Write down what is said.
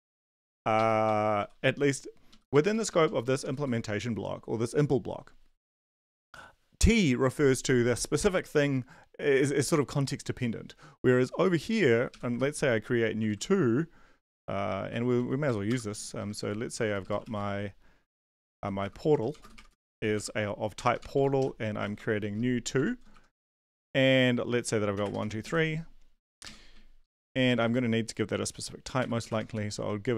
at least within the scope of this implementation block, or this impl block. T refers to the specific thing, is sort of context dependent. Whereas over here, and let's say I create new 2, and we may as well use this. So let's say I've got my my portal is of type portal, and I'm creating new 2. And let's say that I've got 1, 2, 3. And I'm going to need to give that a specific type most likely. So I'll give